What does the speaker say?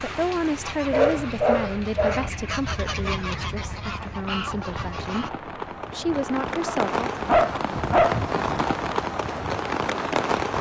But though honest-hearted Elizabeth Madden did her best to comfort her young mistress after her own simple fashion, she was not herself all